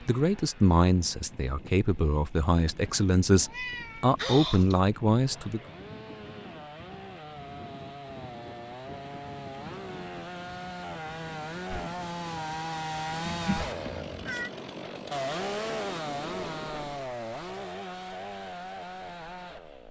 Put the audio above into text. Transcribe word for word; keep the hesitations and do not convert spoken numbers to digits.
The greatest minds, as they are capable of the highest excellences, are open likewise to the